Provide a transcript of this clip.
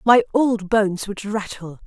My old bones would rattle.